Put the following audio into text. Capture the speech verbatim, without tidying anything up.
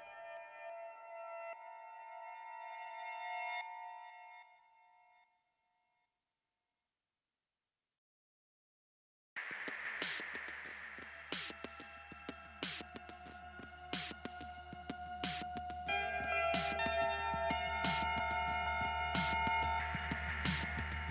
(no speech)